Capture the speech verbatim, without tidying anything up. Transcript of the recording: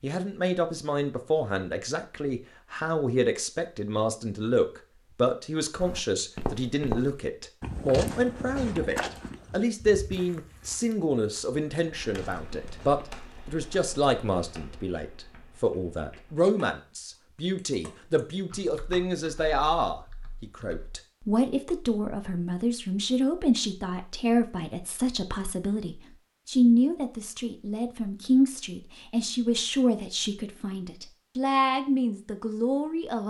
He hadn't made up his mind beforehand exactly how he had expected Marsden to look, but he was conscious that he didn't look it. Or I'm proud of it. At least there's been singleness of intention about it. But it was just like Marsden to be late, for all that. Romance, beauty, the beauty of things as they are, he croaked. What if the door of her mother's room should open, she thought, terrified at such a possibility. She knew that the street led from King Street, and she was sure that she could find it. Flag means the glory of